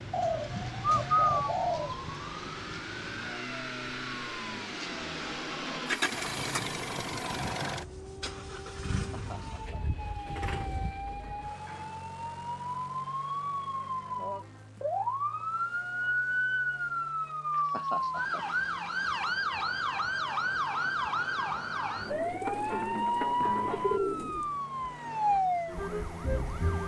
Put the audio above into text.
(no speech)